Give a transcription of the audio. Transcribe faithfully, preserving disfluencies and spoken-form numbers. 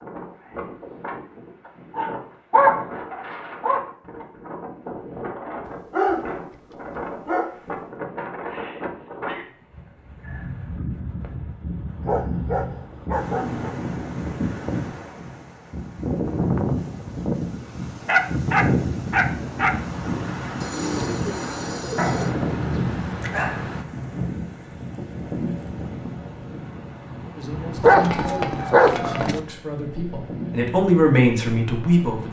For other people. And it only remains for me to weep over